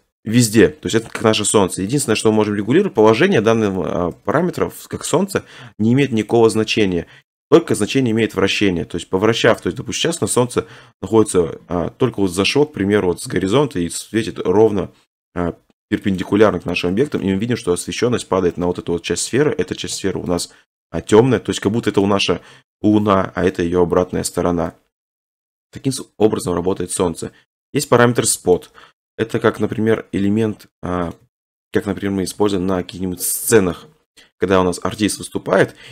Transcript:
везде. То есть это как наше Солнце. Единственное, что мы можем регулировать, положение данных параметров, как Солнце, не имеет никакого значения. Только значение имеет вращение. То есть повращав, то есть, допустим, сейчас на Солнце находится только вот зашел, к примеру, вот с горизонта и светит ровно перпендикулярно к нашим объектам, и мы видим, что освещенность падает на вот эту вот часть сферы. Эта часть сферы у нас темная, то есть как будто это наша Луна, а это ее обратная сторона. Таким образом работает Солнце. Есть параметр spot. Это как, например, элемент, как, например, мы используем на каких-нибудь сценах, когда у нас артист выступает,